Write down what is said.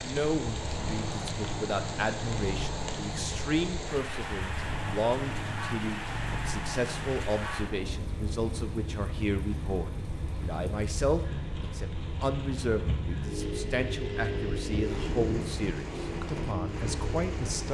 No one can read this book without admiration for the extreme perseverance, long continued and successful observations, results of which are here recorded, and I myself accept unreservedly the substantial accuracy of the whole series, looked upon as quite a